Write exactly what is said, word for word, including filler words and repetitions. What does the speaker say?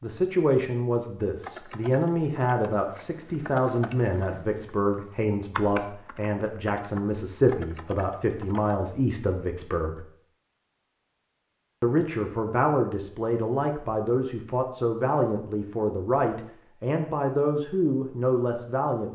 The situation was this. The enemy had about sixty thousand men at Vicksburg, Haynes Bluff, and at Jackson, Mississippi, about fifty miles east of Vicksburg. The richer for valor displayed alike by those who fought so valiantly for the right, and by those who, no less valiant